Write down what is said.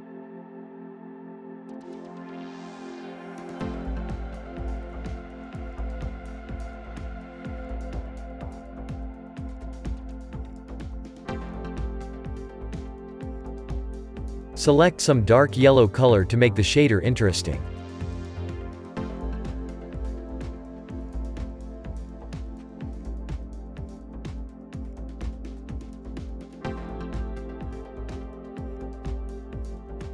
Select some dark yellow color to make the shader interesting.